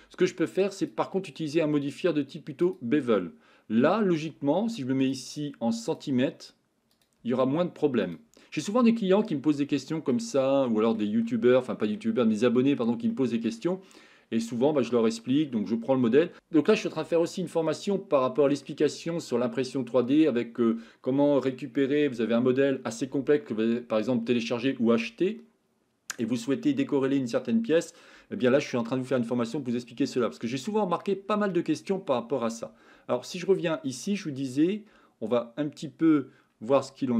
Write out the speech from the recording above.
Ce que je peux faire, c'est par contre utiliser un modifier de type plutôt bevel. Là, logiquement, si je me mets ici en centimètres, il y aura moins de problèmes. J'ai souvent des clients qui me posent des questions comme ça, ou alors des youtubeurs, enfin pas youtubeurs, des abonnés pardon, qui me posent des questions. Et souvent, je leur explique, donc je prends le modèle. Donc là, je suis en train de faire aussi une formation par rapport à l'explication sur l'impression 3D avec comment récupérer. Vous avez un modèle assez complexe que vous allez par exemple télécharger ou acheter et vous souhaitez décorréler une certaine pièce. Eh bien là, je suis en train de vous faire une formation pour vous expliquer cela parce que j'ai souvent remarqué pas mal de questions par rapport à ça. Alors, si je reviens ici, je vous disais, on va un petit peu voir ce qu'il en est.